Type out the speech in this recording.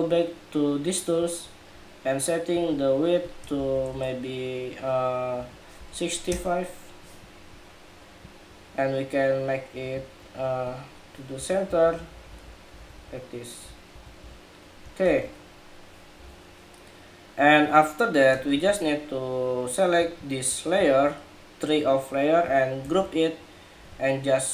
Go back to these tools and setting the width to maybe 65, and we can make it to the center like this. Okay, and after that we just need to select this layer, tree of layer, and group it and just